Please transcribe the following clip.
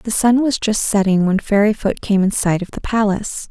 The sun was just setting when Fairyfoot came in sight of the palace.